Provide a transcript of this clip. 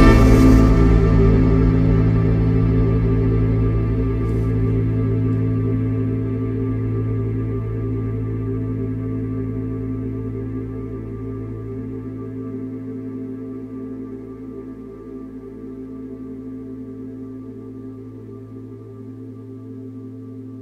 (no speech)